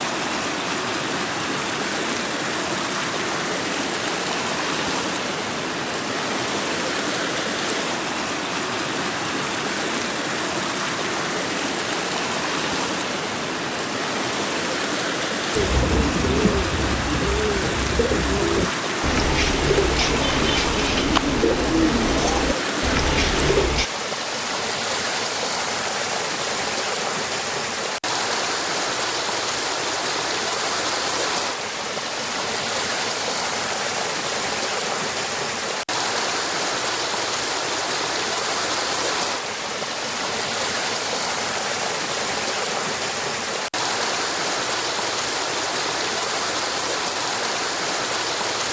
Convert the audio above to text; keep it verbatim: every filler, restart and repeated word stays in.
(no speech)